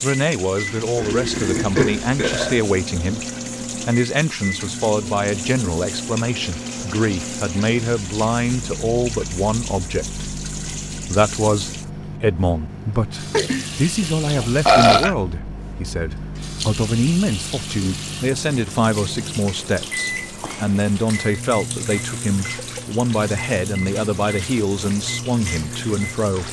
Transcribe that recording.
Rene was, with all the rest of the company, anxiously awaiting him, and his entrance was followed by a general exclamation. Grief had made her blind to all but one object. That was Edmond. "But this is all I have left in the world," he said, "out of an immense fortune." They ascended 5 or 6 more steps, and then Dante felt that they took him one by the head and the other by the heels and swung him to and fro.